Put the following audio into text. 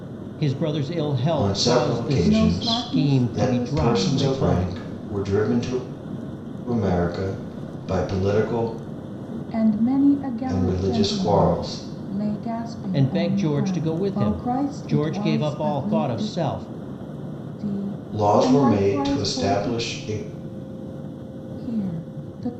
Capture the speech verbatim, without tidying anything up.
His brother's ill health caused this scheme to be dropped. Persons of rank were driven to America by political and, many and religious quarrels, and begged George to go with him. George gave up all thought of self. Laws were made to establish a